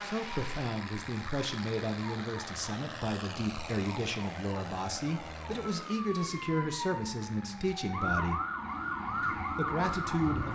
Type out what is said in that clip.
So profound was the impression made on the University Senate by the deep erudition of Laura Bassi that it was eager to secure her services in its teaching body. The gratitude of